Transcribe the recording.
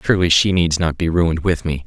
Surely she needs not be ruined with me.